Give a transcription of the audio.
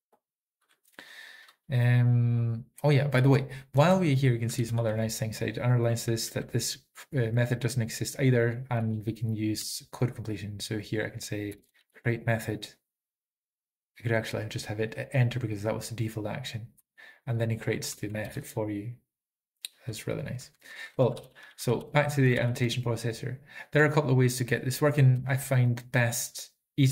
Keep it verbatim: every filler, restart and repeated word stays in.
Um, oh yeah, by the way, while we're here, you can see some other nice things. It underlines this, that this uh, method doesn't exist either, and we can use code completion. So here I can say create method. I could actually just have it enter because that was the default action. And then it creates the method for you. That's really nice. Well, so back to the annotation processor. There are a couple of ways to get this working. I find best